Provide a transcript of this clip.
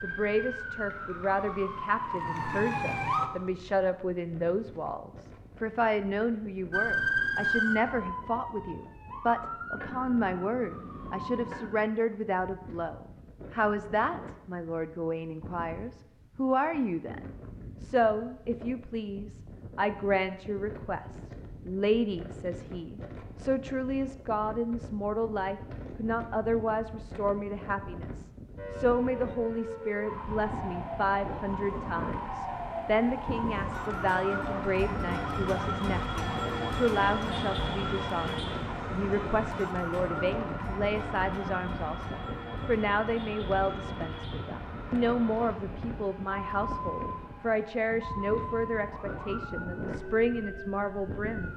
The bravest Turk would rather be a captive in Persia than be shut up within those walls. For if I had known who you were, I should never have fought with you. But, upon my word, I should have surrendered without a blow. How is that? My Lord Gawain inquires. Who are you then? So, if you please, I grant your request. Lady, says he, so truly as God in this mortal life could not otherwise restore me to happiness, so may the Holy Spirit bless me 500 times. Then the king asked the valiant and brave knight who was his nephew to allow himself to be disarmed, and he requested my Lord Yvain to lay aside his arms also, for now they may well dispense with them. No more of the people of my household, for I cherish no further expectation than the spring in its marble brim,